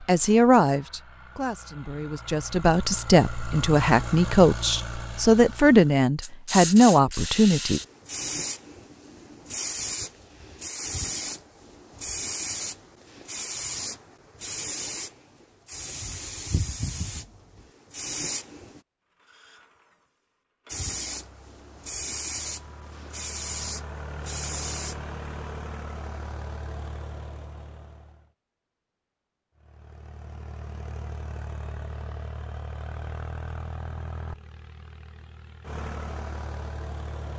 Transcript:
As he arrived, Glastonbury was just about to step into a hackney coach, so that Ferdinand had no opportunity.